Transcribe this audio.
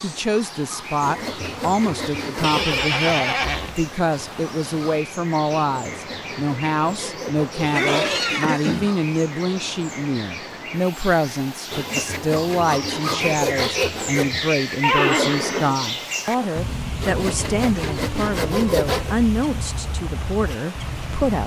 He chose this spot almost at the top of the hill because it was away from all eyes. No house, no cattle, not even a nibbling sheep near. No presents but the still lights and shadows and the great embracing sky. Daughter that was standing at the parlor window, unnoticed to the porter, put out